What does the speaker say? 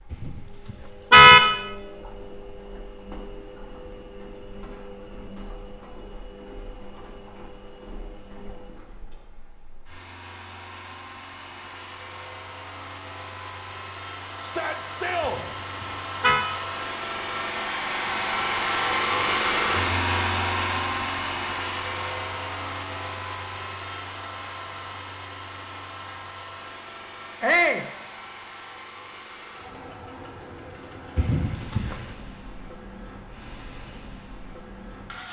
Stand still! Hey!